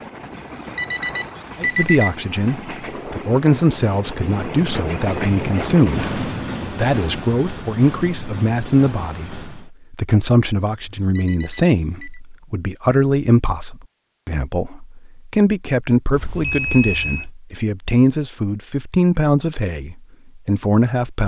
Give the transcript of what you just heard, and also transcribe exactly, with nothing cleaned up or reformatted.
With the oxygen, the organs themselves could not do so without being consumed. That is, growth or increase of mass in the body, the consumption of oxygen remaining the same, would be utterly impossible. For example, can be kept in perfectly good condition if he obtains as food fifteen pounds of hay and four and a half pounds